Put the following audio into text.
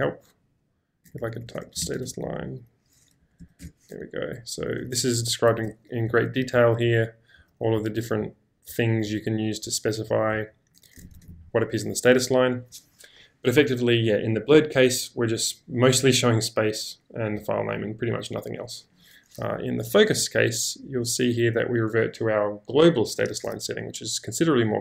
help if I could type status line. There we go. So this is described in great detail here, all of the different things you can use to specify what appears in the status line. But effectively, yeah, in the blurred case, we're just mostly showing space and the file name and pretty much nothing else. In the focus case, you'll see here that we revert to our global status line setting, which is considerably more